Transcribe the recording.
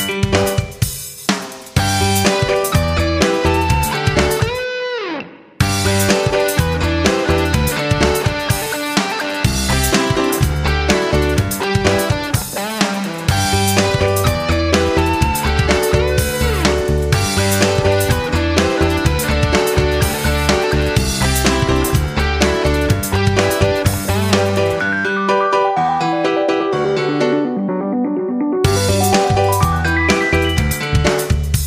(no speech)